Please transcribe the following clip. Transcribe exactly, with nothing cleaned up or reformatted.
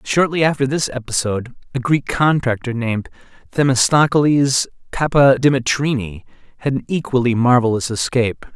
Shortly after this episode, a Greek contractor named Themistocles Papadimotrini had an equally marvelous escape.